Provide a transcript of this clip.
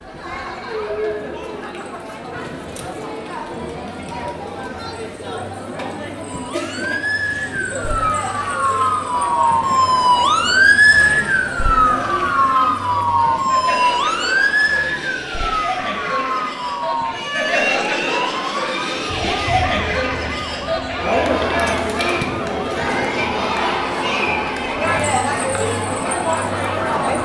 (no speech)